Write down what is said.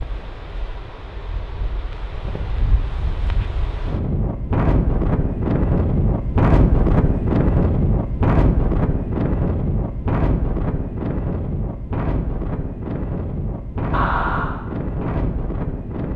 (no speech)